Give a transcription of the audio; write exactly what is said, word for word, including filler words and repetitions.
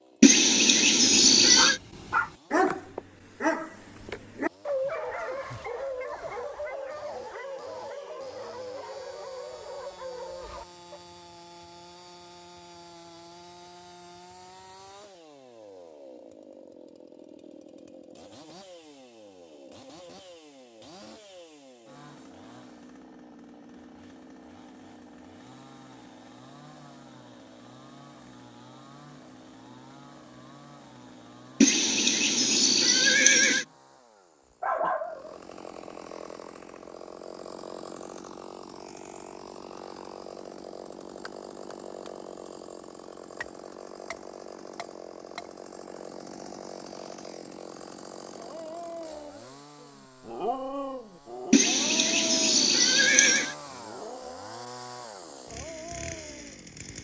(no speech)